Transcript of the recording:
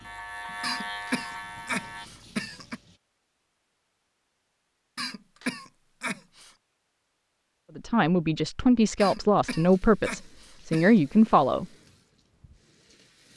The time would be just 20 scalps lost to no purpose. Singer, you can follow.